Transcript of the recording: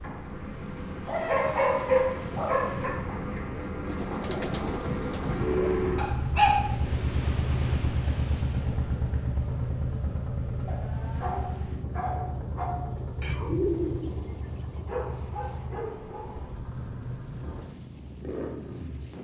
(no speech)